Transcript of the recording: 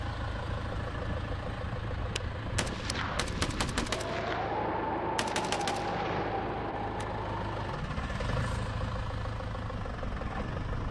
(no speech)